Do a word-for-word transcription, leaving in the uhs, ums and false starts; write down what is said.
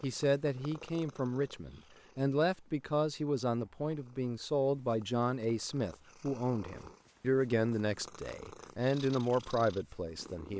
He said that he came from Richmond and left because he was on the point of being sold by John A. Smith, who owned him. Here again the next day, and in a more private place than he